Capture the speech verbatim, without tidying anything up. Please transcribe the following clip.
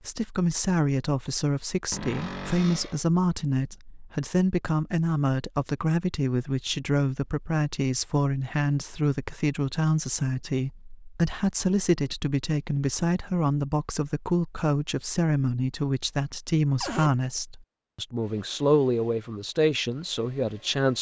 Stiff commissariat officer of sixty, famous as a martinet, had then become enamoured of the gravity with which she drove the proprieties four in hand through the Cathedral Town Society, and had solicited to be taken beside her on the box of the cool coach of ceremony to which that team was harnessed. Moving slowly away from the station, so he had a chance